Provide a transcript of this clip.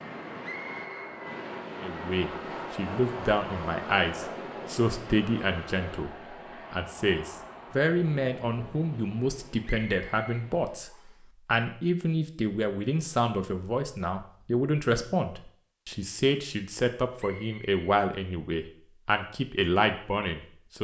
away. She looks down in my eyes, so steady and gentle, and says, "Very men on whom you most depended have been bought, and even if they were within sound of your voice now, they wouldn't respond." She said she'd set up for him a while anyway, and keep a light burning, so